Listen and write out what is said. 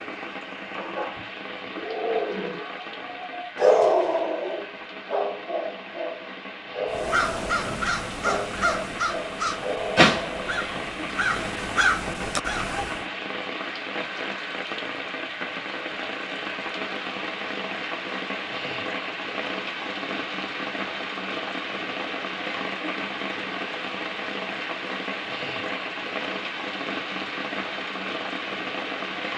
(no speech)